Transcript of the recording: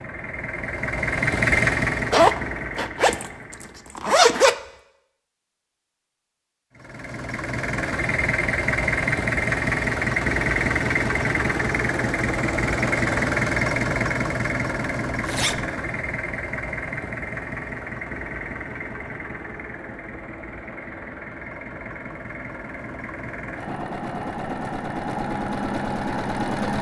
(no speech)